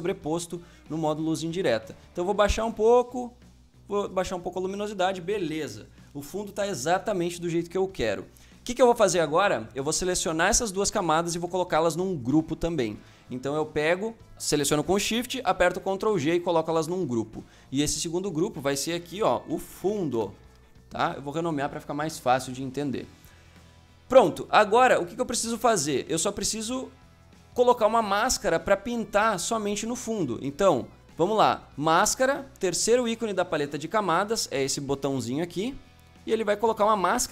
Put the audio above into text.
sobreposto no modo luz indireta. Então eu vou baixar um pouco a luminosidade, beleza. O fundo está exatamente do jeito que eu quero. O que eu vou fazer agora? Eu vou selecionar essas duas camadas e vou colocá-las num grupo também. Então eu pego, seleciono com Shift, aperto Ctrl G e coloco elas num grupo. E esse segundo grupo vai ser aqui, ó, o fundo. Tá? Eu vou renomear para ficar mais fácil de entender. Pronto, agora o que eu preciso fazer? Eu só preciso colocar uma máscara para pintar somente no fundo. Então, vamos lá, máscara, terceiro ícone da paleta de camadas, é esse botãozinho aqui. E ele vai colocar uma máscara